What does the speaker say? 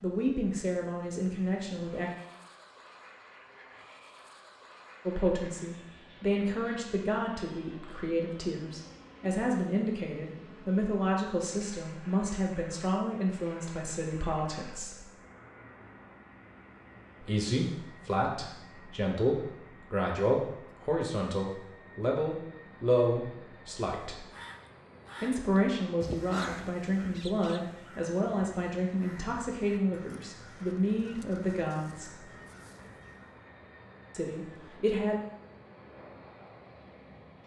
The weeping ceremonies in connection with potency. They encouraged the god to weep creative tears. As has been indicated, the mythological system must have been strongly influenced by city politics. Easy, flat, gentle, gradual, horizontal, level, low, slight. Inspiration was derived by drinking blood as well as by drinking intoxicating liquors, the mead of the gods. It had